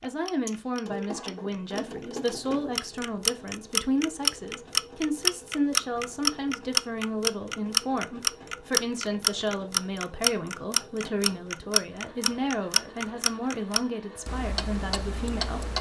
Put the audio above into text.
As I am informed by Mr. Gwyn Jeffries, the sole external difference between the sexes consists in the shells sometimes differing a little in form. For instance, the shell of the male periwinkle, Littorina littoria, is narrower and has a more elongated spire than that of the female,